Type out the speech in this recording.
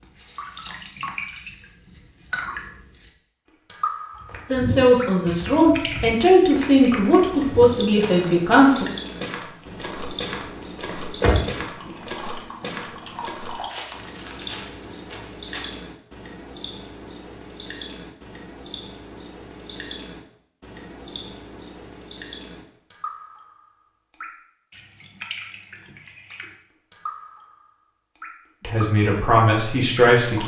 themselves on the throne and try to think what could possibly have become of has made a promise he strives to keep.